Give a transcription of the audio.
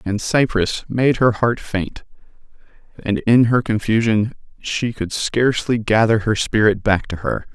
and Cyprus made her heart faint, and in her confusion she could scarcely gather her spirit back to her.